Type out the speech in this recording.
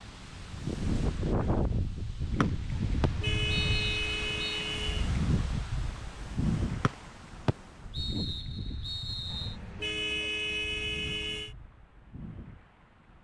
(no speech)